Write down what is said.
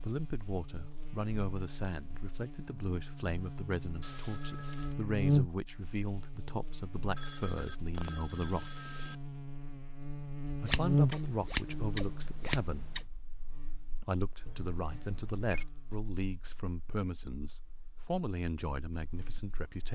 The limpid water running over the sand reflected the bluish flame of the resonance torches, the rays of which revealed the tops of the black firs leaning over the rock. I climbed up on the rock which overlooks the cavern. I looked to the right and to the left, several leagues from Pirmesens, formerly enjoyed a magnificent reputation.